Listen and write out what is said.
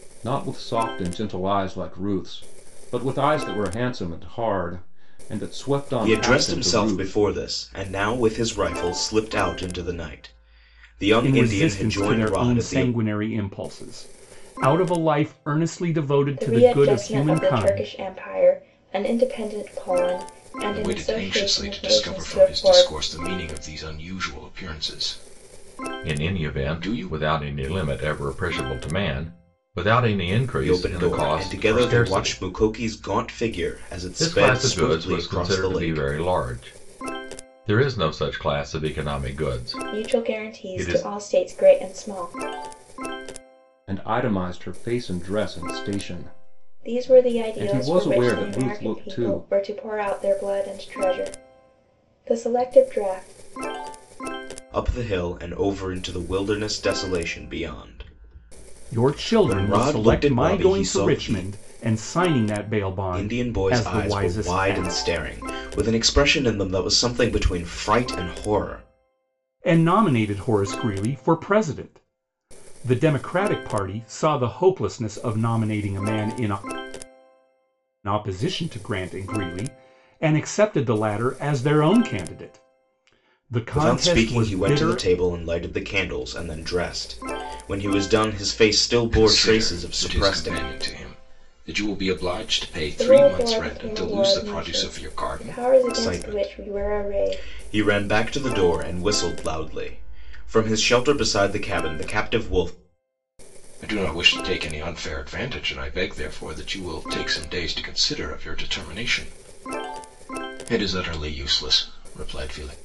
not with soft and gentle eyes like Ruth's, but with eyes that were handsome and hard, and that swept on. He had dressed himself before this, and now with his rifle slipped out into the night. The young Indian had joined Rod at sanguinary impulses. Out of a life earnestly devoted to the good of humankind, the Turkish Empire, an independent Poland, and I waited anxiously to discover from his discourse the meaning of these unusual appearances. In any event, do you, without any limit ever appreciable to man, without any increase in the cost, and together they watched Mukoki's gaunt figure as it sped swiftly across the lake. This class of goods was considered to be very large. There is no such class of economic goods. Mutual guarantees to all states great and small. And itemized her face and dress and station. These were the ideals for which the American people were to pour out their blood and treasure. The selective draft. Up the hill and over into the wilderness desolation beyond. Your children will select my going to Richmond and signing that bail bond. Indian boy's eyes were wide and staring, with an expression in them that was something between fright and horror. And nominated Horace Greeley for president. The Democratic Party saw the hopelessness of nominating a man in opposition to Grant and Greeley, and accepted the latter as their own candidate. The contest Without speaking, he went to the table and lighted the candles, and then dressed. When he was done, his face still bore traces of suppressed anger. To him that you will be obliged to pay 3 months' rent and to lose the produce of your garden. He ran back to the door and whistled loudly. From his shelter beside the cabin, the captive wolf. I do not wish to take any unfair advantage, and I beg, therefore, that you will take some days to consider of your determination. It is utterly useless, replied Felix.